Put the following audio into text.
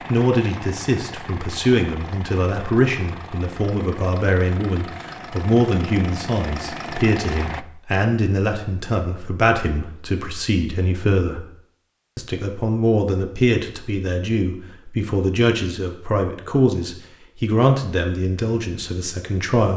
nor did he desist from pursuing them until an apparition in the form of a barbarian woman of more than human size appeared to him, and in the Latin tongue forbade him to proceed any further. Insisting upon more than appeared to be their due before the judges of private causes, he granted them the indulgence of a second trial,